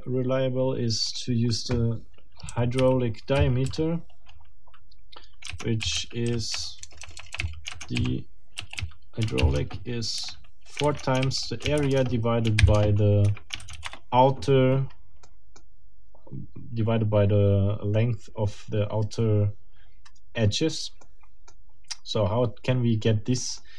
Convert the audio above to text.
reliable is to use the hydraulic diameter, which is the hydraulic is 4 times the area divided by the outer length of the outer edges. So how can we get this